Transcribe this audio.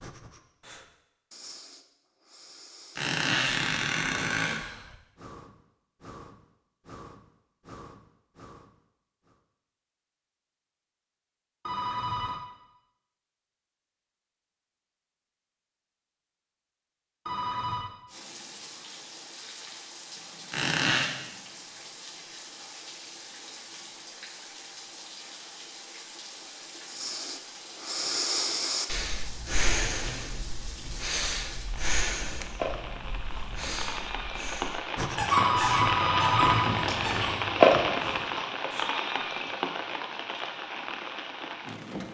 (no speech)